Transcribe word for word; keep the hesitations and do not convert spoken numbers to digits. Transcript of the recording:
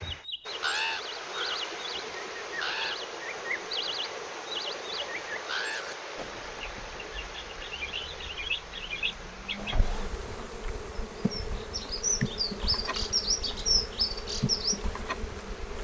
(no speech)